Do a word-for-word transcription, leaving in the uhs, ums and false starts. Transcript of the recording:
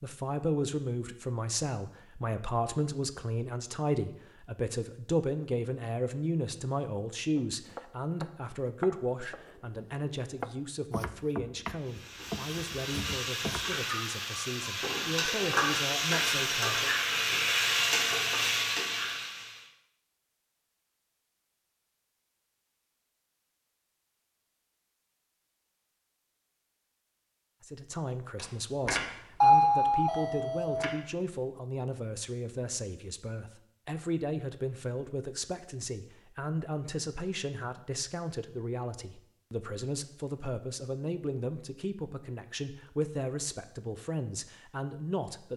The fibre was removed from my cell. My apartment was clean and tidy. A bit of dubbin gave an air of newness to my old shoes, and after a good wash and an energetic use of my three-inch comb, I was ready for the festivities of the season. The authorities are not so careful. At a time Christmas was, and that people did well to be joyful on the anniversary of their Saviour's birth. Every day had been filled with expectancy, and anticipation had discounted the reality. The prisoners, for the purpose of enabling them to keep up a connection with their respectable friends, and not that